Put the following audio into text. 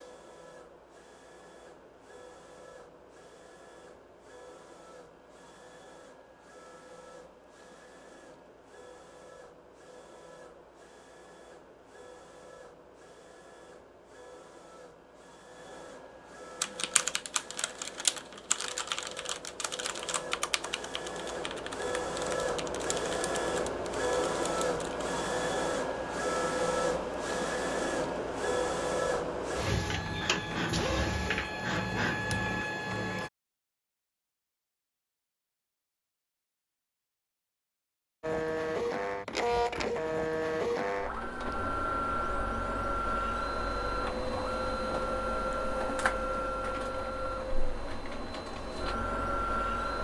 (no speech)